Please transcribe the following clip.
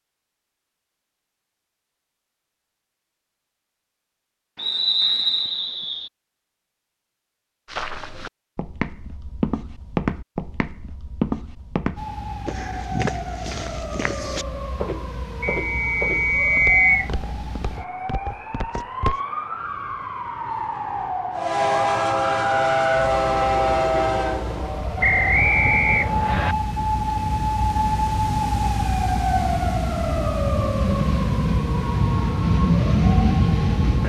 (no speech)